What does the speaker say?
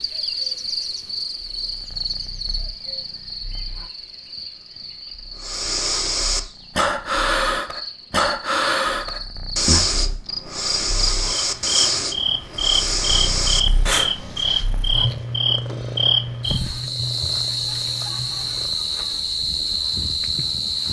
(no speech)